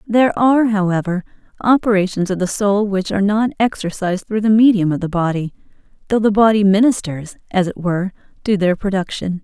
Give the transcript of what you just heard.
There are, however, operations of the soul which are not exercised through the medium of the body, though the body ministers, as it were, to their production.